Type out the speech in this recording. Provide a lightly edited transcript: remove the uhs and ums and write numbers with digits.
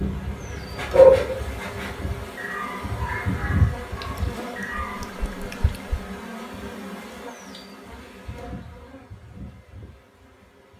(no speech)